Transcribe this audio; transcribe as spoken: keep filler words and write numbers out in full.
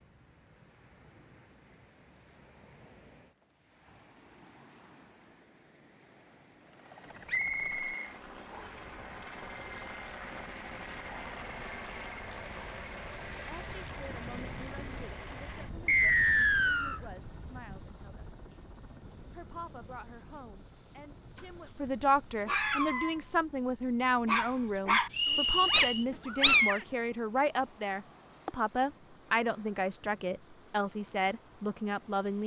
Papa brought her home, and Jim went for the doctor, and they're doing something with her now in her own room. But Pop said Mister Dinsmore carried her right up there. Papa, I don't think I struck it, Elsie said, looking up lovingly.